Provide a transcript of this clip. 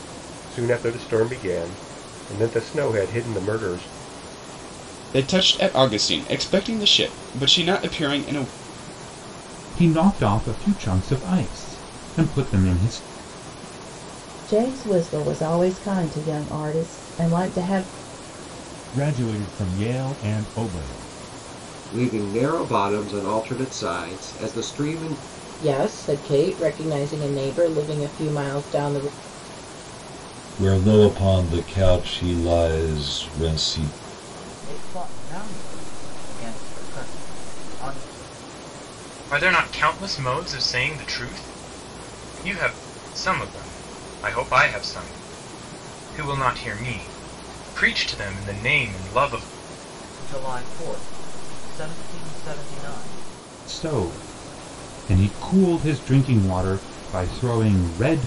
soon after the storm began, and that the snow had hidden the murderers. They touched at Augustine, expecting the ship, but she not appearing in a... He knocked off a few chunks of ice and put them in his... James Whistler was always kind to young artists and liked to have... Graduated from Yale and Oberlin. Leaving narrow bottoms on alternate sides as the stream and... Yes, said Kate, recognizing a neighbor living a few miles down the road. Where low upon the couch he lies, rents he... They fought downward against the current. Are there not countless modes of saying the truth? You have some of them. I hope I have some. Who will not hear me? Preach to them in the name and love of... July 4th, 1779. Stove, and he cooled his drinking water by throwing red